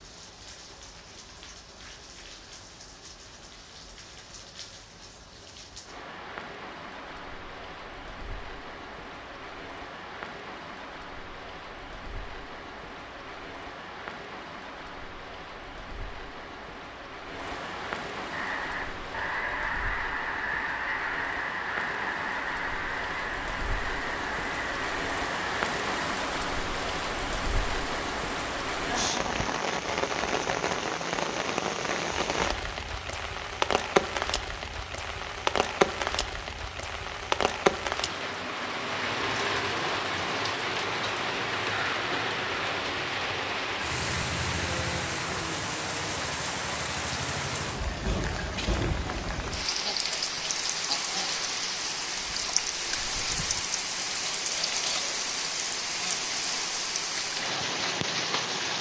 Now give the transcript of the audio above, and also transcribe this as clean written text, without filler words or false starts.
(no speech)